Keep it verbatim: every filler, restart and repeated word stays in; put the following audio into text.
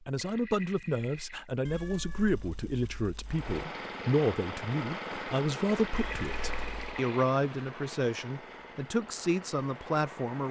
And as I'm a bundle of nerves, and I never was agreeable to illiterate people, nor they to me, I was rather put to it. He arrived in a procession and took seats on the platform